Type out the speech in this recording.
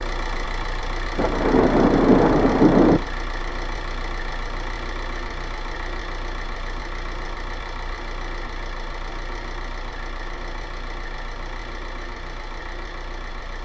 (no speech)